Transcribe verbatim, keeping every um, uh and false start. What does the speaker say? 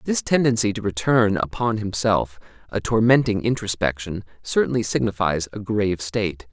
This tendency to return upon himself, a tormenting introspection, certainly signifies a grave state.